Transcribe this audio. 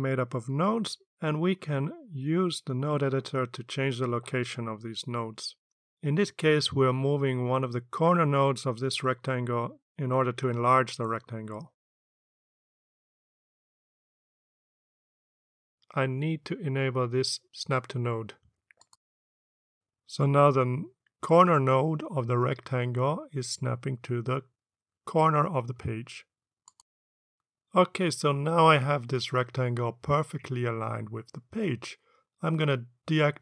made up of nodes, and we can use the node editor to change the location of these nodes. In this case, we're moving one of the corner nodes of this rectangle in order to enlarge the rectangle. I need to enable this snap to node. So now the corner node of the rectangle is snapping to the corner of the page. Okay, so now I have this rectangle perfectly aligned with the page. I'm going to deactivate